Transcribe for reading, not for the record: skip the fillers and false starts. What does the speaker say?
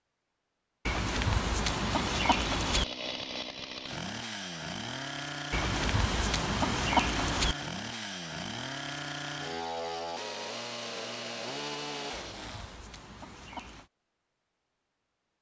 (no speech)